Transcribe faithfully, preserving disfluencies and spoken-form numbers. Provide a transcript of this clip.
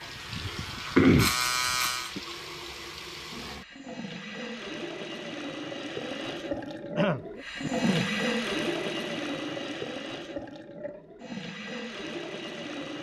(no speech)